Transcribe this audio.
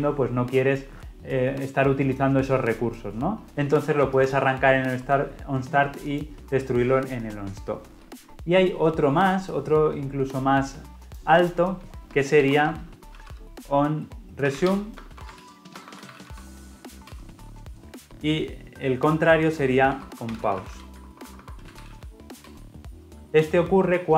pues no quieres estar utilizando esos recursos, ¿no? Entonces lo puedes arrancar en el onStart y destruirlo en el onStop. Y hay otro incluso más alto, que sería onResume, y el contrario sería onPause. Este ocurre